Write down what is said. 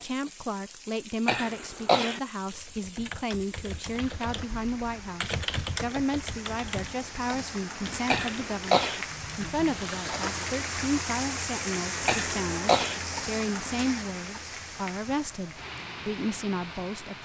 Champ Clark, late Democratic Speaker of the House, is declaiming to a cheering crowd behind the White House, "Governments derive their just powers from the consent of the governed." In front of the White House, 13 silent sentinels with banners bearing the same words are arrested. Weakness in our boast of